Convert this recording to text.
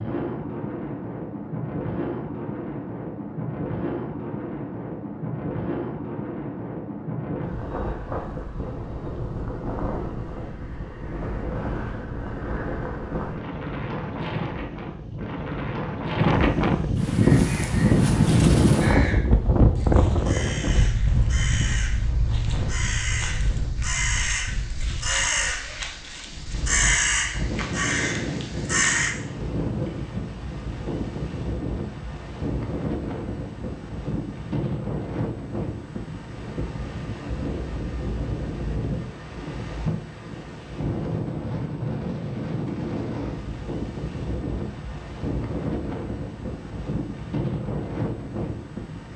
(no speech)